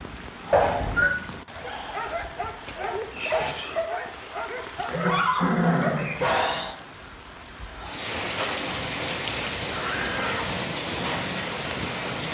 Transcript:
(no speech)